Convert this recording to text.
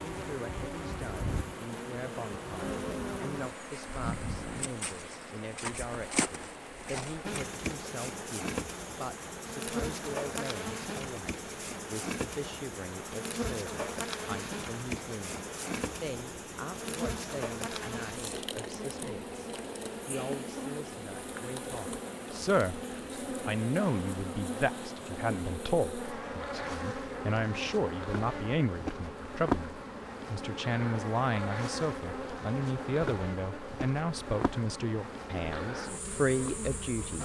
through a heavy stone into our bonfire and knocked the sparks and embers in every direction. Then he kept himself hid, but suppose the old man was awake, whispered the shivering of the servant, iced from his wound. Then, after what seemed an age of suspense, the old solicitor went on. Sir, I know you would be vexed if you hadn't been told, and I am sure you will not be angry with me for troubling you. Mr. Channing was lying on his sofa, underneath the other window, and now spoke to Mr. York. Hands free of duty.